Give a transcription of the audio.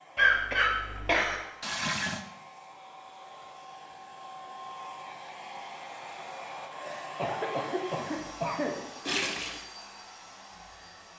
(no speech)